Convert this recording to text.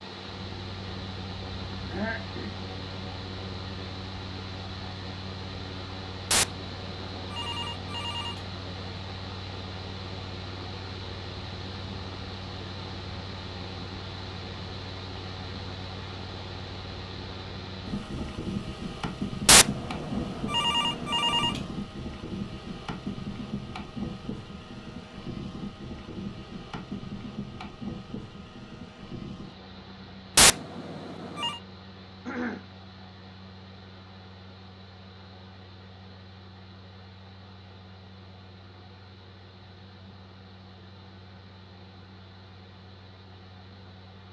(no speech)